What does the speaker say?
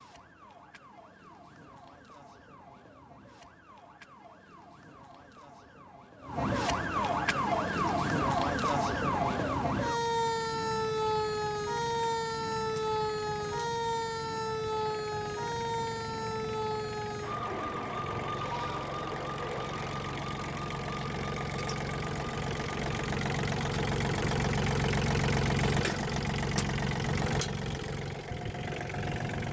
(no speech)